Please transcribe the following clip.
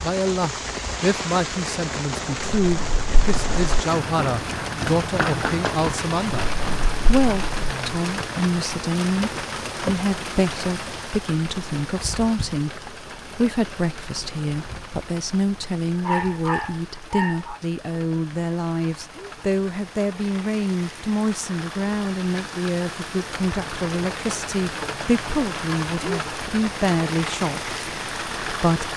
By Allah, if my presentiments be true, this is Jauhara, daughter of King Al-Samandar. Well, Tom and Mr. Damon, we had better begin to think of starting. We've had breakfast here, but there's no telling where we will eat dinner. They owe their lives, though had there been rain to moisten the ground and make the earth a good conductor of electricity, they probably would have been badly shocked. But